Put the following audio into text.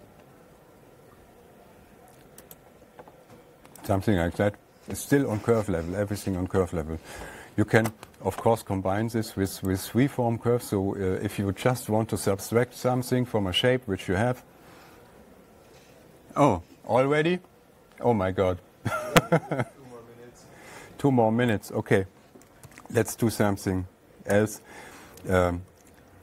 Something like that. It's still on curve level, everything on curve level. You can, of course, combine this with freeform curves. So if you just want to subtract something from a shape which you have. Oh, already? Oh my God. 2 more minutes. 2 more minutes, okay. Let's do something else.